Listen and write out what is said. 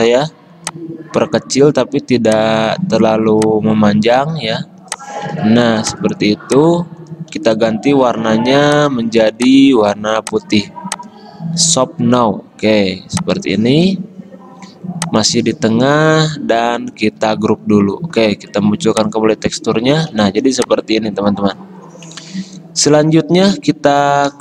saya perkecil tapi tidak terlalu memanjang ya. Nah seperti itu, kita ganti warnanya menjadi warna putih. Shop now. Oke, seperti ini. Masih di tengah dan kita grup dulu. Oke, kita munculkan kembali teksturnya. Nah jadi seperti ini teman-teman. Selanjutnya kita